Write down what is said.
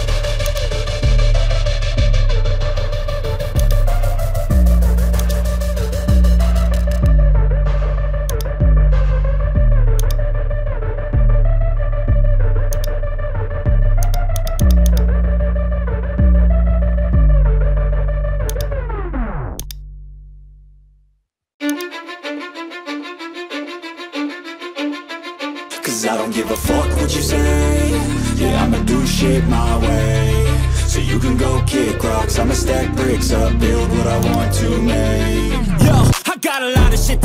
Cause I don't give a fuck what you say. Yeah, I'ma do shit my way. So you can go kick rocks, I'ma stack bricks up, build what I want to make. Yo, I got a lot of shit